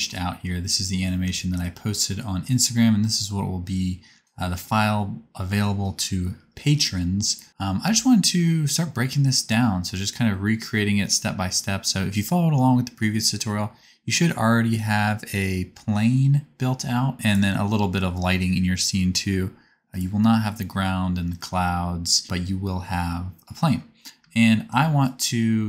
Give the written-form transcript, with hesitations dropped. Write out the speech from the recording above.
out here. This is the animation that I posted on Instagram, and this is what will be the file available to patrons. I just wanted to start breaking this down, so just kind of recreating it step by step. So if you followed along with the previous tutorial, you should already have a plane built out and then a little bit of lighting in your scene too. You will not have the ground and the clouds, but you will have a plane. And I want to